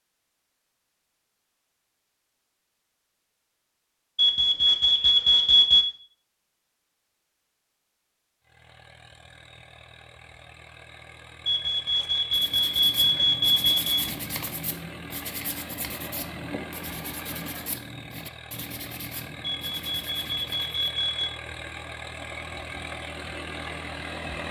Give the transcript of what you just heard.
(no speech)